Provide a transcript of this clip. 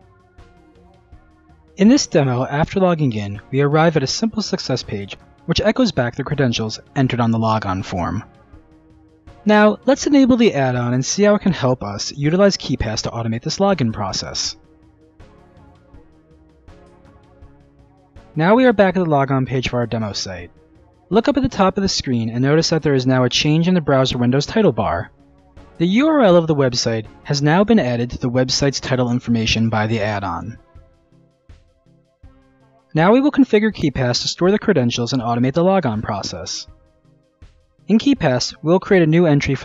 In this demo, after logging in, we arrive at a simple success page, which echoes back the credentials entered on the logon form. Now, let's enable the add-on and see how it can help us utilize KeePass to automate this login process. Now we are back at the logon page for our demo site. Look up at the top of the screen and notice that there is now a change in the browser window's title bar. The URL of the website has now been added to the website's title information by the add-on. Now we will configure KeePass to store the credentials and automate the logon process. In KeePass, we'll create a new entry for